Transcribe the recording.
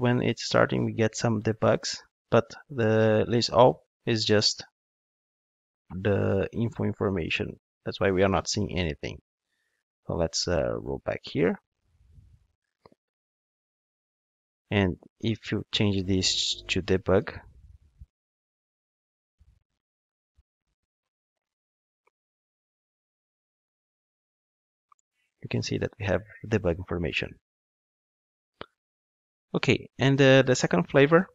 when it's starting we get some debugs, but the list all is just the information. That's why we are not seeing anything. So let's roll back here. And if you change this to debug, you can see that we have debug information. Okay, and the second flavor